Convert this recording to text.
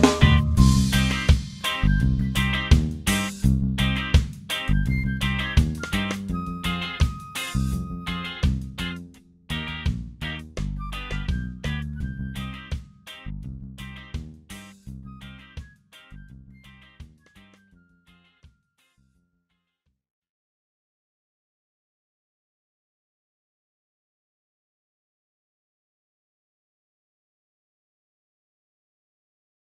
(no speech)